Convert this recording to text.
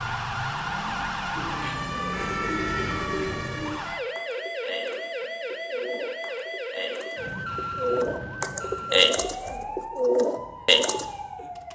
(no speech)